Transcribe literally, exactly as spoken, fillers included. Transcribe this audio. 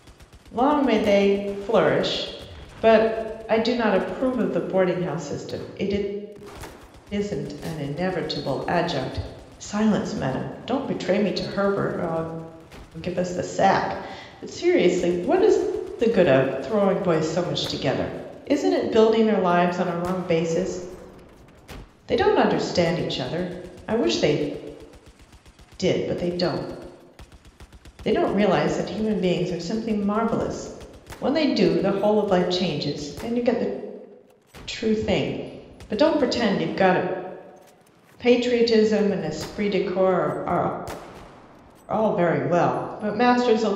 Long may they flourish, but I do not approve of the boarding house system. It isn't an inevitable adjunct. Silence, madam. Don't betray me to Herbert, or I'll give us the sack. But seriously, what is the good of throwing boys so much together? Isn't it building their lives on a wrong basis? They don't understand each other. I wish they did, but they don't. They don't realize that human beings are simply marvelous. When they do, the whole of life changes, and you get the true thing. But don't pretend you've got it. Patriotism and esprit de corps are, are all very well, but masters